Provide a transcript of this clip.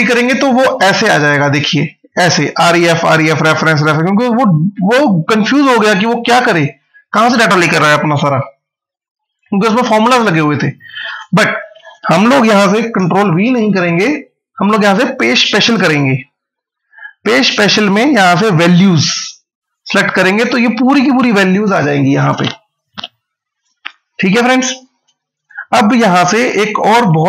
करेंगे तो वो ऐसे आ जाएगा, देखिए ऐसे REF रेफरेंस, क्योंकि वो कंफ्यूज हो गया कि वो क्या करे, कहां से डाटा लेकर आया अपना सारा, क्योंकि उसमें फॉर्मूलाज लगे हुए थे। बट हम लोग यहां से कंट्रोल V नहीं करेंगे, हम लोग यहां से पेज स्पेशल करेंगे। पेज स्पेशल में यहां से वैल्यूज सेलेक्ट करेंगे तो ये पूरी की पूरी वैल्यूज आ जाएंगी यहां पे। ठीक है फ्रेंड्स, अब यहां से एक और बहुत